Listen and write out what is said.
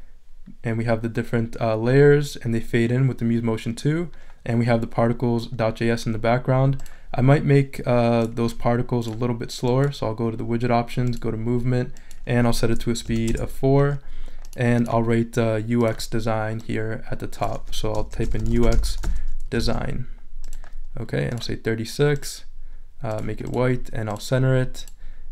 And we have the different layers, and they fade in with the Muse Motion 2. And we have the particles.js in the background. I might make those particles a little bit slower, so I'll go to the widget options, go to movement, and I'll set it to a speed of 4. And I'll write UX design here at the top. So I'll type in UX design. Okay, and I'll say 36, make it white, and I'll center it.